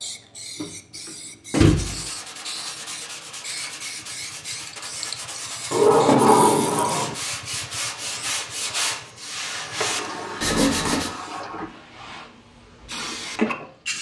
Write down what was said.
(no speech)